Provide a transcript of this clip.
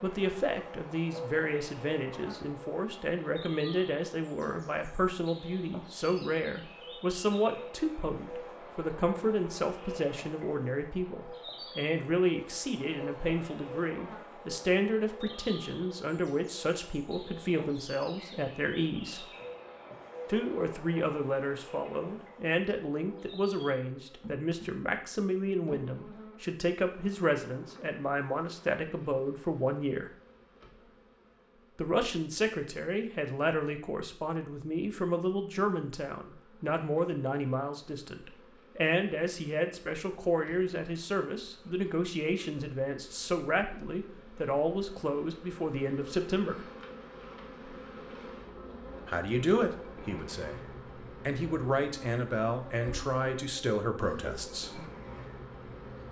But the effect of these various advantages, enforced and recommended as they were by a personal beauty so rare, was somewhat too potent for the comfort and self-possession of ordinary people, and really exceeded in a painful degree the standard of pretensions under which such people could feel themselves at their ease. 2 or 3 other letters followed, and at length it was arranged that Mr. Maximilian Wyndham should take up his residence at my monastic abode for 1 year. The Russian secretary had latterly corresponded with me from a little German town, not more than 90 miles distant, and as he had special couriers at his service, the negotiations advanced so rapidly that all was closed before the end of September. "How do you do it?" he would say, and he would write Annabel and try to still her protests.